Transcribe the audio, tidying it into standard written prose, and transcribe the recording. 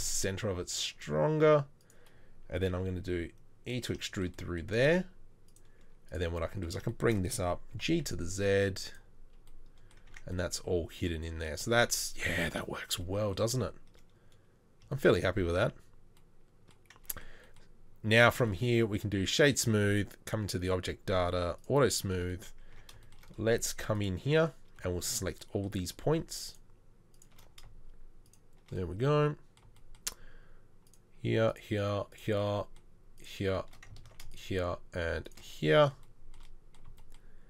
center of it stronger. And then I'm going to do E to extrude through there. And then what I can do is I can bring this up, G to the Z, and that's all hidden in there. So that's, yeah, that works well, doesn't it? I'm fairly happy with that. Now from here, we can do shade smooth, come into the object data, auto smooth. Let's come in here and we'll select all these points. There we go. Here, here, here, here, here, and here.